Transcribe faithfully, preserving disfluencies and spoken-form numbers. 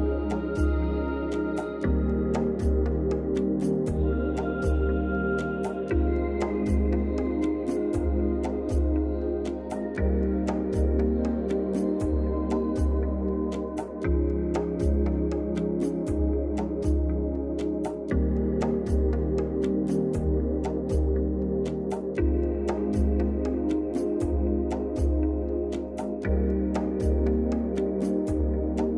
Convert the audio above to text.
(no speech)